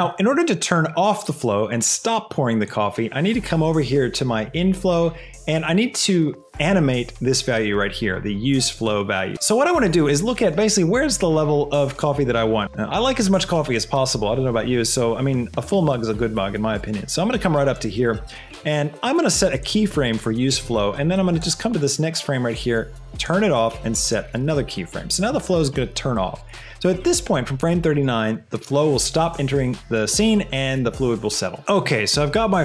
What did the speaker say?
Now, in order to turn off the flow and stop pouring the coffee, I need to come over here to my inflow and I need to animate this value right here, the use flow value. So what I want to do is look at basically where's the level of coffee that I want. Now, I like as much coffee as possible. I don't know about you. So, I mean, a full mug is a good mug in my opinion. So I'm going to come right up to here and I'm going to set a keyframe for use flow. And then I'm going to just come to this next frame right here, turn it off and set another keyframe. So now the flow is going to turn off. So at this point from frame 39, the flow will stop entering the scene and the fluid will settle. Okay, so I've got my